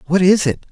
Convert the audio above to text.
What is it?